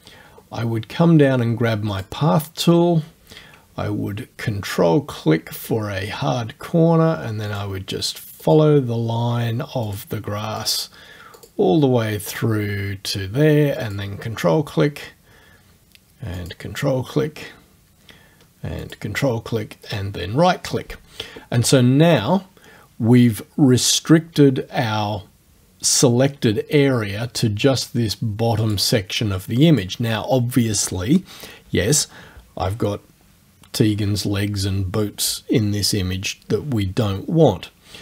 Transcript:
I would come down and grab my path tool. I would control click for a hard corner, and then I would just follow the line of the grass all the way through to there, and then control click and control click and control click and then right click. And so now we've restricted our selected area to just this bottom section of the image. Now obviously, yes, I've got Tegan's legs and boots in this image that we don't want.